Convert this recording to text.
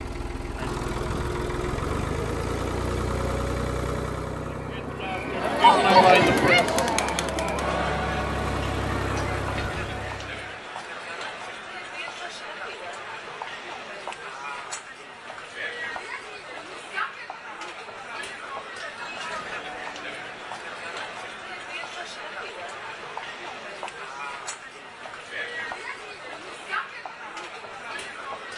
(no speech)